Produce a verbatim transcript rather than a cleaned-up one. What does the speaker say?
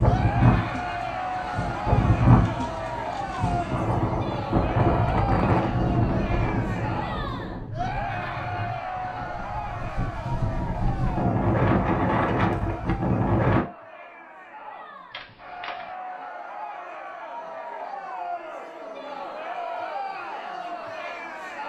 (no speech)